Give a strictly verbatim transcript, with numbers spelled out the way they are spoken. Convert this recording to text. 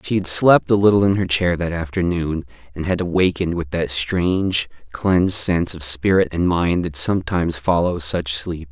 She had slept a little in her chair that afternoon and had awakened with that strange, cleansed sense of spirit and mind that sometimes follows such sleep.